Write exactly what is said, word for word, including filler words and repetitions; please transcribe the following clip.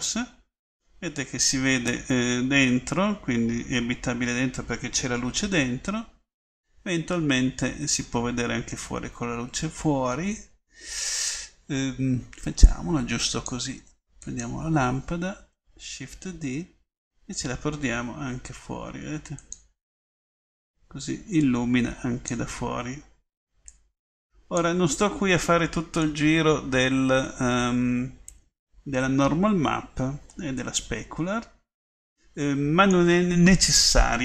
vedete che si vede eh, dentro, quindi è abitabile dentro perché c'è la luce dentro. Eventualmente si può vedere anche fuori con la luce fuori. Eh, facciamolo giusto così, prendiamo la lampada, Shift D e ce la portiamo anche fuori, vedete? Così illumina anche da fuori. Ora non sto qui a fare tutto il giro del, um, della normal map e della specular, eh, ma non è necessario.